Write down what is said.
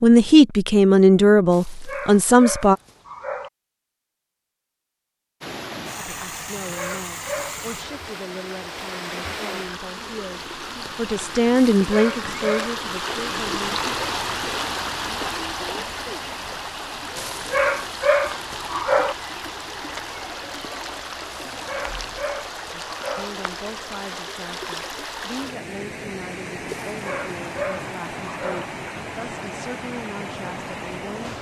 When the heat became unendurable, on some spots or to stand in blank exposure to the cold. On both sides of Joshua, these at length united with the overflow of this last mistake, thus encircling Mount Shasta in one